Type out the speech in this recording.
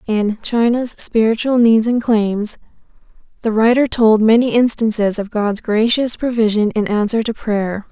in China's Spiritual Needs and Claims, the writer told many instances of God's gracious provision in answer to prayer.